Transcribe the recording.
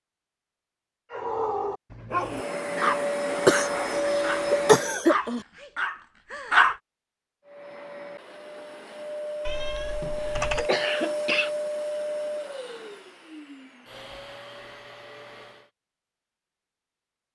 (no speech)